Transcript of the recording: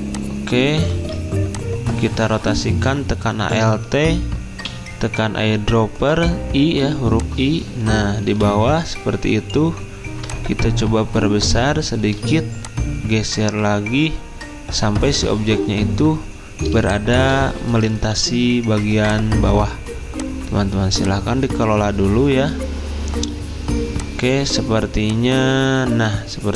Oke, kita rotasikan, tekan ALT, tekan eyedropper I ya, huruf I. Nah, di bawah seperti itu. Kita coba perbesar sedikit, geser lagi sampai si objeknya itu berada melintasi bagian bawah. Teman-teman silahkan dikelola dulu ya. Oke, sepertinya nah seperti